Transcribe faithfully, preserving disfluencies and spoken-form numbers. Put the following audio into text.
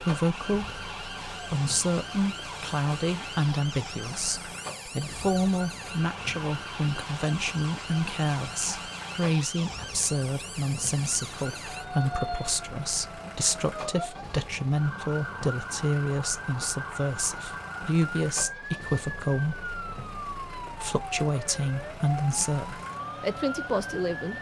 equivocal, uncertain, cloudy and ambiguous, informal, natural, unconventional and careless, crazy, absurd, nonsensical and preposterous, destructive, detrimental, deleterious and subversive, dubious, equivocal, fluctuating and uncertain. At twenty past eleven,